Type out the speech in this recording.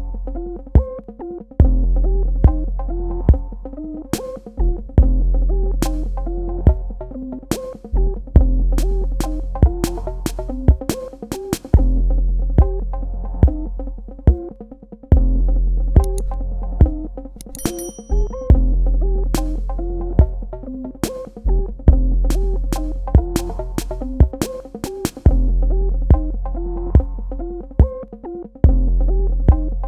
(no speech)